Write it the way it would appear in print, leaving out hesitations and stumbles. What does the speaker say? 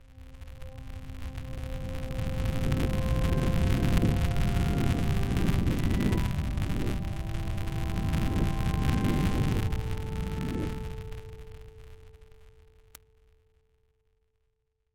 (no speech)